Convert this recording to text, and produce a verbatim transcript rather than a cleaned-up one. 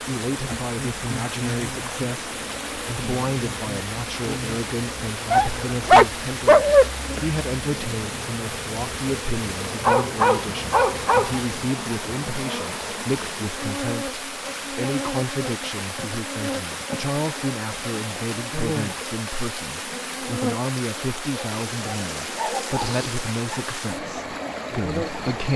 elated by his imaginary success, and blinded by a natural arrogance and obstinacy of temperament, he had entertained the most lofty opinions of his erudition, and he received with impatience, mixed with contempt, any contradiction to his sentiments. Charles soon after invaded Provence in person, with an army of fifty thousand men, but met with no success. The king